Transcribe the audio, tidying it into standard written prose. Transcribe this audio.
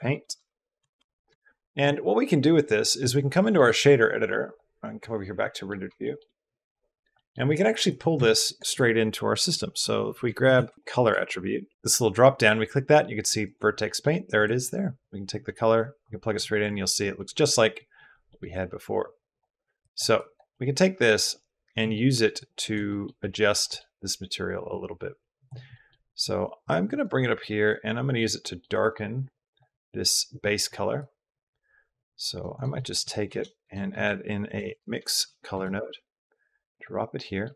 paint. And what we can do with this is we can come into our shader editor and come over here back to rendered view. And we can actually pull this straight into our system. So if we grab color attribute, this little drop down, we click that, you can see Vertex Paint. There it is there. We can take the color, we can plug it straight in, you'll see it looks just like what we had before. So we can take this and use it to adjust this material a little bit. So I'm going to bring it up here and I'm going to use it to darken this base color. So I might just take it and add in a mix color node. Drop it here.